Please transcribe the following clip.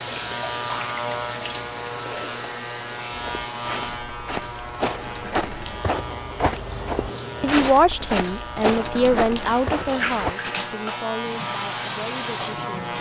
She watched him, and the fear went out of her heart to be followed by a very different